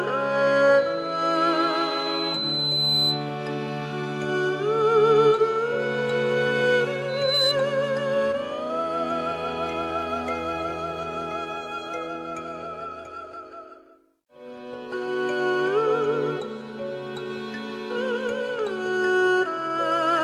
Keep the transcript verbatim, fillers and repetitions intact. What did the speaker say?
(no speech)